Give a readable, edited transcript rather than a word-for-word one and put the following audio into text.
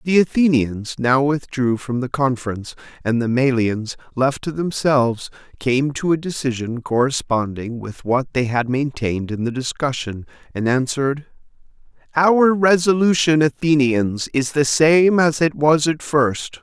The Athenians now withdrew from the conference, and the Melians, left to themselves, came to a decision corresponding with what they had maintained in the discussion, and answered, "Our resolution, Athenians, is the same as it was at first.